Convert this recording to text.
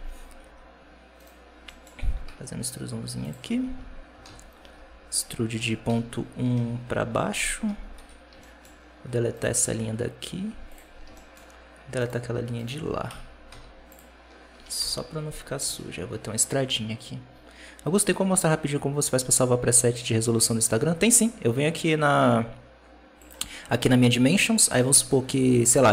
Fazendo extrusãozinha aqui. Extrude de ponto 1 para baixo. Vou deletar essa linha daqui. Deletar aquela linha de lá. Só para não ficar suja. Eu vou ter uma estradinha aqui. Eu gostei como mostrar rapidinho como você faz para salvar preset de resolução do Instagram. Tem sim. Eu venho aqui na minha Dimensions. Aí vamos supor que, sei lá,